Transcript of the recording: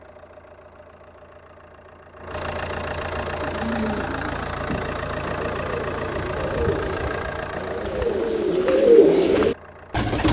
(no speech)